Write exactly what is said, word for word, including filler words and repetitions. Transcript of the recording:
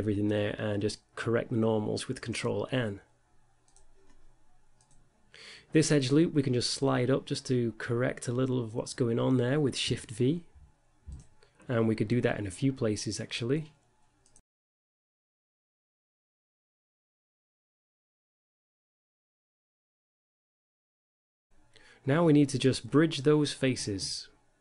everything there and just correct the normals with Control N. This edge loop we can just slide up just to correct a little of what's going on there with Shift V, and we could do that in a few places actually. Now we need to just bridge those faces.